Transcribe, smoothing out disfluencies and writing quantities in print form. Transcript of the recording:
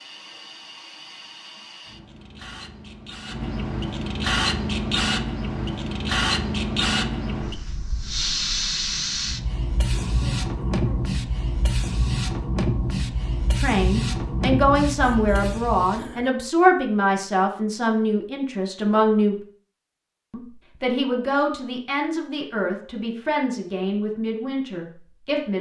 Train, and going somewhere abroad, and absorbing myself in some new interest among new that he would go to the ends of the earth to be friends again with Midwinter, if